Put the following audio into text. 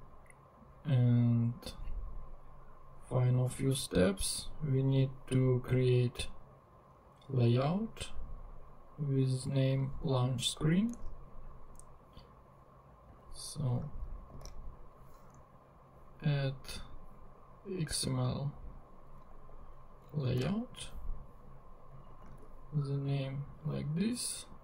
And final few steps, we need to create layout with name launch screen. So add XML layout, the name like this.